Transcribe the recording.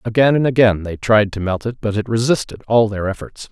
Again and again they tried to melt it, but it resisted all their efforts.